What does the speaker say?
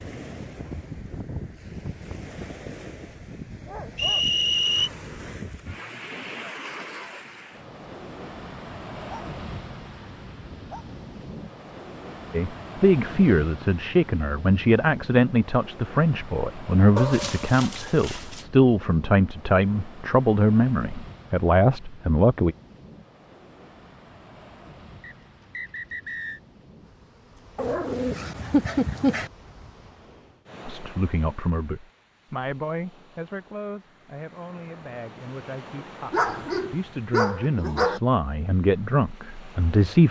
Vague fear that had shaken her when she had accidentally touched the French boy on her visit to Camp's Hill still from time to time troubled her memory. At last, and luckily, looking up from her book. My boy, as for clothes, I have only a bag in which I keep hot. He used to drink gin on the sly and get drunk, and deceive